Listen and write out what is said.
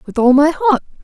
with all my heart.